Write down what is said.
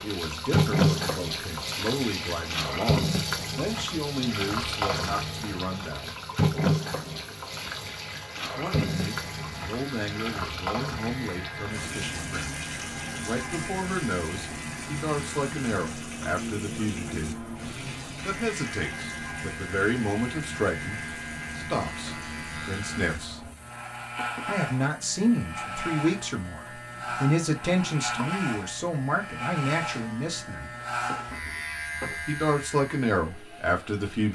It was different when the boat came slowly gliding along. Then she only moved so it had to be run down. One evening, the old angler was rolling home late from his fishing trip. Right before her nose, he darts like an arrow after the fugitive, but hesitates at the very moment of striking, stops, then sniffs. I have not seen him for 3 weeks or more, and his attentions to me were so marked I naturally missed them. He darts like an arrow after the fugitive.